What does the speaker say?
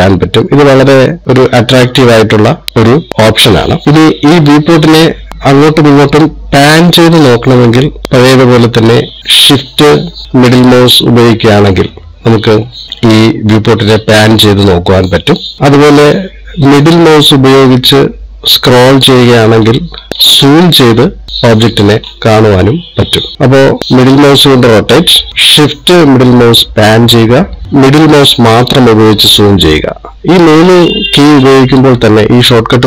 ചെയ്യാൻ പറ്റും. ഇത് വളരെ ഒരു അട്രാക്റ്റീവ് ആയിട്ടുള്ള ഒരു ഓപ്ഷനാണ്. ഇനി ഈ ബൂപോട്ടിനെ അങ്ങോട്ടും ഇങ്ങോട്ടും പാൻ ചെയ്ത് നോക്കണമെങ്കിൽ പഴയതുപോലെ തന്നെ ഷിഫ്റ്റ് മിഡിൽ മൗസ് ഉപയോഗിക്കുകയാണെങ്കിൽ നമുക്ക് ഈ വ്യൂപോർട്ടിനെ പാൻ ചെയ്ത് നോക്കുവാൻ പറ്റും. അതുപോലെ മിഡിൽ മൗസ് ഉപയോഗിച്ച് സ്ക്രോൾ ചെയ്യുകയാണെങ്കിൽ സൂം ചെയ്ത് ഓബ്ജക്റ്റിനെ കാണുവാനും പറ്റും. അപ്പോൾ മിഡിൽ മൗസ് കൊണ്ട് rotate, shift middle mouse pan ചെയ്യുക, മിഡിൽ മൗസ് മാത്രം ഉപയോഗിച്ച് സൂം ചെയ്യുക. ഈ 3 കീ ഉപയോഗിക്കുമ്പോൾ തന്നെ, ഈ ഷോർട്ട് കട്ട്